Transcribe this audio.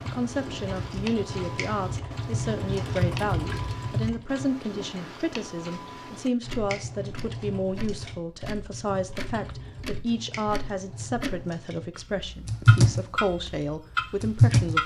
conception of the unity of the arts is certainly of great value, but in the present condition of criticism, it seems to us that it would be more useful to emphasize the fact that each art has its separate method of expression. A piece of coal shale with impressions of